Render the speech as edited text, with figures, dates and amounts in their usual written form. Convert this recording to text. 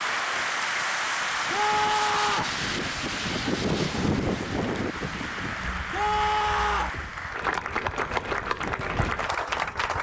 (no speech)